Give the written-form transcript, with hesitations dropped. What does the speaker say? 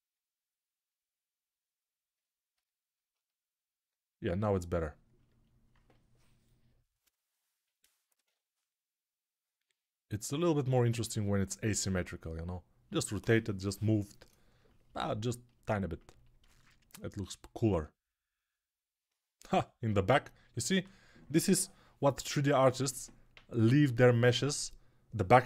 Yeah, now it's better. It's a little bit more interesting when it's asymmetrical, you know? Just rotated, just moved. Just tiny bit. It looks cooler. Ha! In the back, you see? This is what 3D artists leave their meshes, the back